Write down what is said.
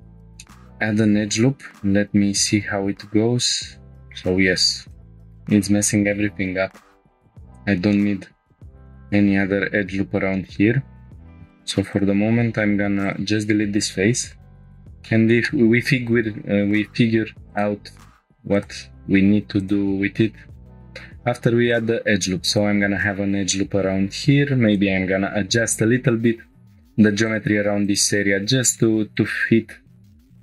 add an edge loop. Let me see how it goes. So yes, it's messing everything up. I don't need any other edge loop around here. So for the moment I'm gonna just delete this face. And if we figure out what we need to do with it after we add the edge loop. So I'm gonna have an edge loop around here. Maybe I'm gonna adjust a little bit the geometry around this area just to fit